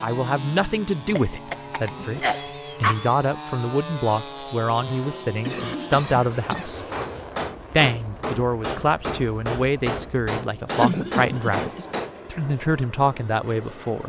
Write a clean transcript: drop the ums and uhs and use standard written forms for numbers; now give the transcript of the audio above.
"I will have nothing to do with it," said Fritz, and he got up from the wooden block whereon he was sitting, and stumped out of the house. Bang! The door was clapped to, and away they scurried like a flock of frightened rabbits. Fritz had heard him talk in that way before.